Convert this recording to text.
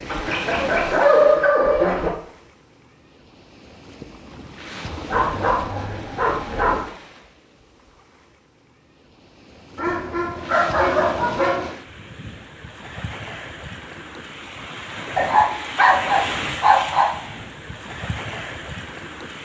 (no speech)